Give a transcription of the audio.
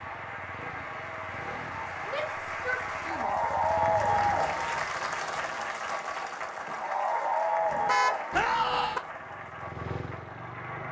(no speech)